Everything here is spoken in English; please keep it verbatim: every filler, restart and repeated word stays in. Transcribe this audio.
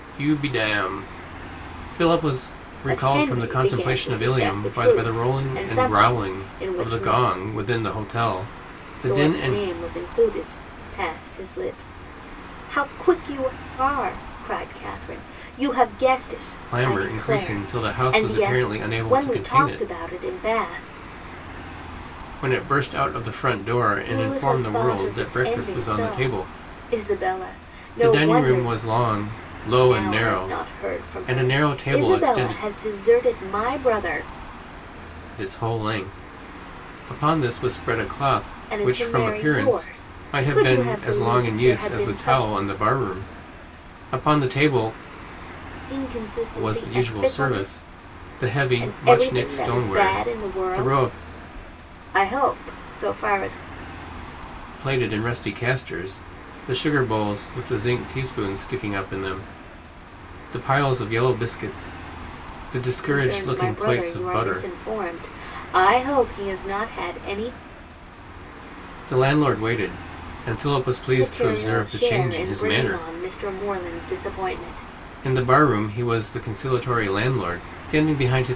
You be damned. Philip was recalled from the contemplation of Ilium by the, by the rolling and, and growling of the gong within the hotel. The din and name was included past his lips. "How quick you are!" cried Catherine. "You have guessed it." Clamor increasing until the house and was apparently unable to contain it. When we talked about it in Bath, when it burst out of the front door and informed the world that breakfast was on so. the table. Isabella, no the dining room was long, low and narrow, not heard from and her. a narrow table Isabella extended has deserted my brother its whole length. Upon this was spread a cloth, which from appearance yours. might have Could been have as long in use as the towel in the barroom. Upon the table was the usual service, the heavy, much-knit stoneware, the, the row of I hope, so far as plated in rusty casters, the sugar bowls with the zinc teaspoons sticking up in them, the piles of yellow biscuits, the discouraged-looking plates of butter. Misinformed. I hope he has not had any. The landlord waited, and Philip was pleased to observe the change in his manner. On Mister Moreland's disappointment. In the barroom he was the conciliatory landlord, standing behind his